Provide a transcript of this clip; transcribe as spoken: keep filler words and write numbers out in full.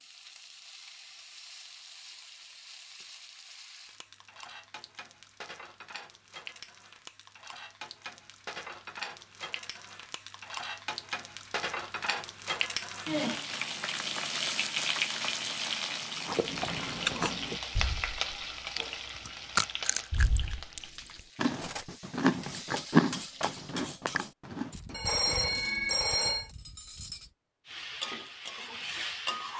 (no speech)